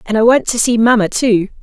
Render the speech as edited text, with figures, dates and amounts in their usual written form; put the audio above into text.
And I went to see Mama too.